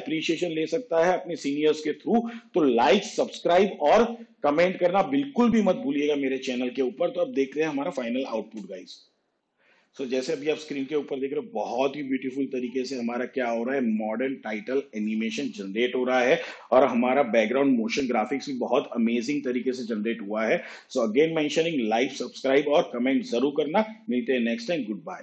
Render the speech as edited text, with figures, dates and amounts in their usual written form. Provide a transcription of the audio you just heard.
Appreciation ले सकता है अपने सीनियर्स के थ्रू। तो लाइक, सब्सक्राइब और कमेंट करना बिल्कुल भी मत भूलिएगा मेरे चैनल के ऊपर। तो अब देखते हैं हमारा फाइनल आउटपुट गाइस। सो जैसे अभी आप स्क्रीन के ऊपर देख रहे हो, बहुत ही ब्यूटीफुल तरीके से हमारा क्या हो रहा है, मॉडर्न टाइटल एनिमेशन जनरेट हो रहा है और हमारा बैकग्राउंड मोशन ग्राफिक्स भी बहुत अमेजिंग तरीके से जनरेट हुआ है। So again mentioning, like, subscribe और कमेंट जरूर करना। मिलते हैं नेक्स्ट टाइम, गुड बाय।